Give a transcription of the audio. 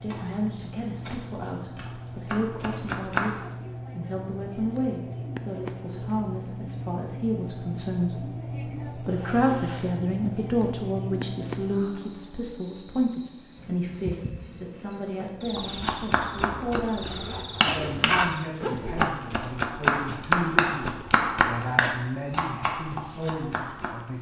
I managed to get his pistol out, but he would cross my arteries and held the weapon away, so that it was harmless as far as he was concerned. But a crowd was gathering at the door toward which the saloon-keeper's pistol was pointed, and he feared that somebody out there might be hurt, so he called out, "I don't come here to defend you, but it's for you to do with me what I've many happy souls that may